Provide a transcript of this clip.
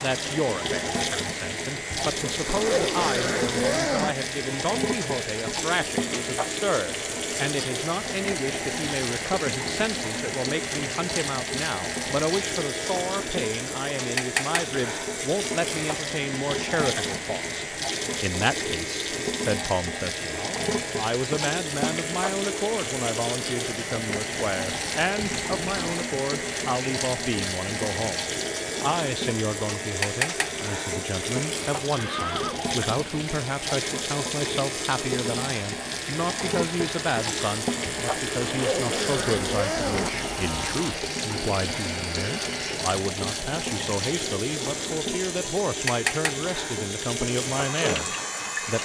That's your affair, Mr. Sampson. But to suppose that I have given Don Quixote a thrashing is absurd, and it is not any wish that he may recover his senses that will make me hunt him out now, but a wish for the sore pain I am in with my ribs won't let me entertain more charitable thoughts. In that case, said Tom Cecil, I was a madman of my own accord when I volunteered to become your squire, and of my own accord I'll leave off being one and go home. I, Senor Don Quixote, answered the gentleman, have one son, without whom perhaps I should count myself happier than I am, not because he is a bad son, but because he is not so good as I could wish. In truth, replied the young man, I would not pass you so hastily, but for fear that horse might turn restive in the company of my mare. That